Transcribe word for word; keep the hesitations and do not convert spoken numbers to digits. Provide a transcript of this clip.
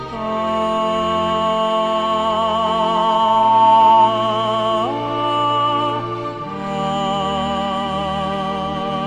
(no speech)